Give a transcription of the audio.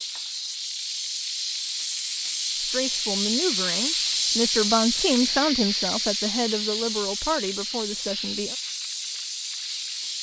graceful maneuvering, Mr. Bonteen found himself at the head of the Liberal Party before the session began.